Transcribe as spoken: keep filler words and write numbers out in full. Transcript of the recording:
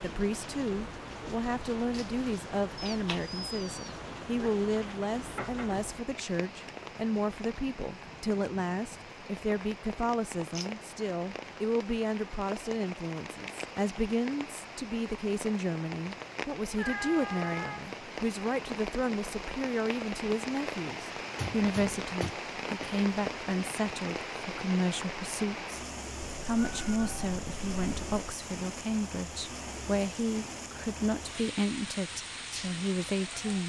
The priest, too, will have to learn the duties of an American citizen. He will live less and less for the church and more for the people, till at last, if there be Catholicism still, it will be under Protestant influences, as begins to be the case in Germany. What was he to do with Mariana, whose right to the throne was superior even to his nephew's? University, he came back unsettled for commercial pursuits. How much more so if he went to Oxford or Cambridge, where he could not be entered till he was eighteen.